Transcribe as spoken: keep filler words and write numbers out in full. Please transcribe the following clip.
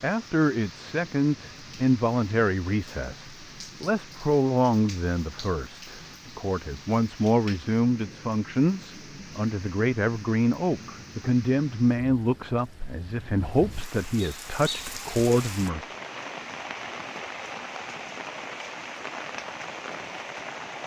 After its second involuntary recess, less prolonged than the first, the court has once more resumed its functions. Under the great evergreen oak, the condemned man looks up as if in hopes that he has touched the chord of mercy.